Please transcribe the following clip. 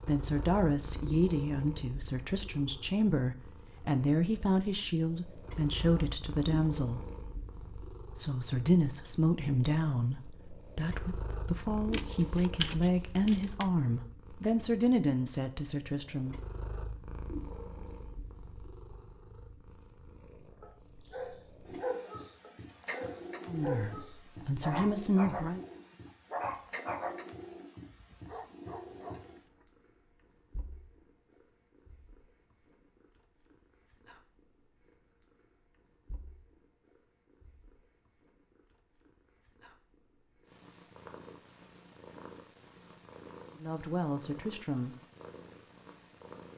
Then Sir Darras yede unto Sir Tristram's chamber, and there he found his shield and showed it to the damsel. So Sir Dinas smote him down, that with the fall he brake his leg and his arm. Then Sir Dinadan said to Sir Tristram, and Sir Hemison cried, loved well Sir Tristram.